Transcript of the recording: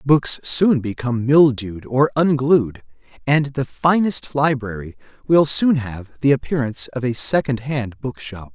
Books soon become mildewed or unglued, and the finest library will soon have the appearance of a second-hand bookshop.